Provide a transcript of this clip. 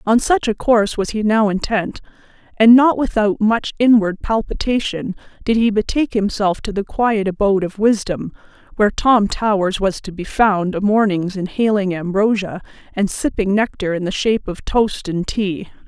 On such a course was he now intent, and not without much inward palpitation did he betake himself to the quiet abode of wisdom, where Tom Towers was to be found o' mornings inhaling ambrosia and sipping nectar in the shape of toast and tea.